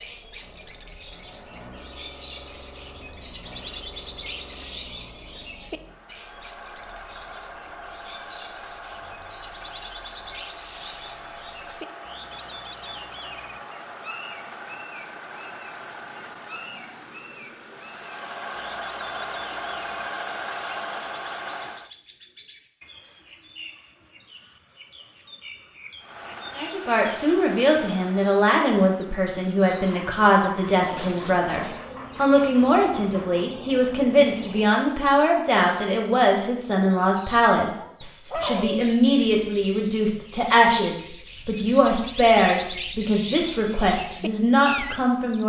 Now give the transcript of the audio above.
Bart soon revealed to him that Aladdin was the person who had been the cause of the death of his brother. On looking more attentively, he was convinced beyond the power of doubt that it was his son-in-law's palace. Should be immediately reduced to ashes, but you are spared, because this request does not come from your